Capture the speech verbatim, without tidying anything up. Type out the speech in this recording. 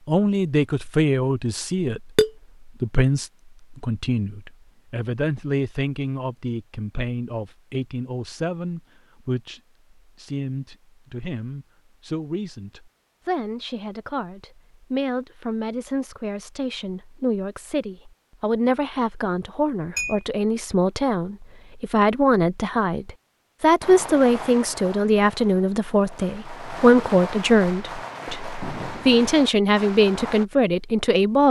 Only they could fail to see it, the prince continued, evidently thinking of the campaign of eighteen oh seven, which seemed to him so recent. Then she had a card, mailed from Madison Square Station, New York City. I would never have gone to Horner or to any small town if I had wanted to hide. That was the way things stood on the afternoon of the fourth day, when court adjourned, the intention having been to convert it into a ball